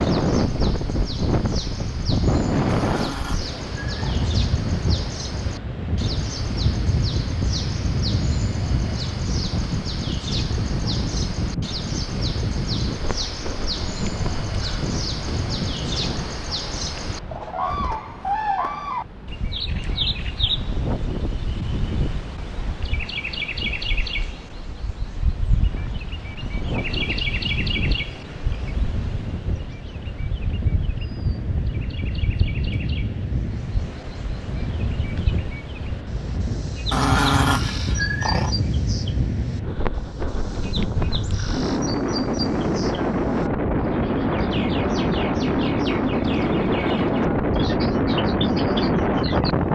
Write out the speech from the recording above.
(no speech)